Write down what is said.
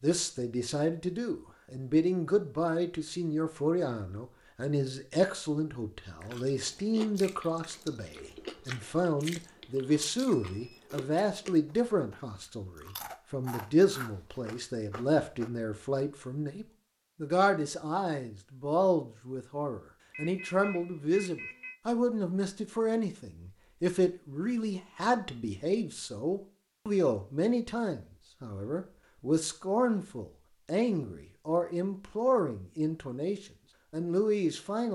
This they decided to do, and bidding goodbye to Signor Floriano and his excellent hotel, they steamed across the bay and found the Vesuvi a vastly different hostelry from the dismal place they had left in their flight from Naples. The guard's eyes bulged with horror, and he trembled visibly. "I wouldn't have missed it for anything, if it really had to behave so." Silvio, many times, however, with scornful, angry, or imploring intonations, and Louise finally